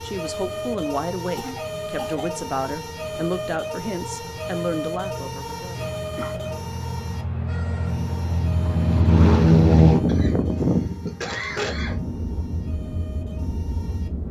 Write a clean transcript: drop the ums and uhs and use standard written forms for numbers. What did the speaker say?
She was hopeful and wide awake, kept her wits about her, and looked out for hints, and learned to laugh over her.